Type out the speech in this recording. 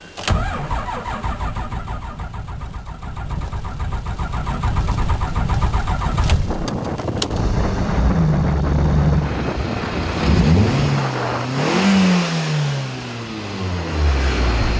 (no speech)